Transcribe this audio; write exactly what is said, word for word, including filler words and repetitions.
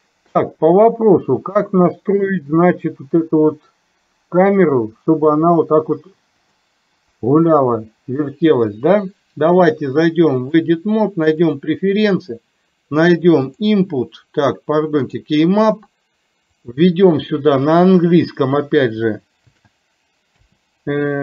Так, по вопросу, как настроить, значит, вот эту вот камеру, чтобы она вот так вот гуляла, вертелась, да? Давайте зайдем в Edit Mode, найдем преференции, найдем Input, так, пардонте, Keymap, введем сюда на английском, опять же, э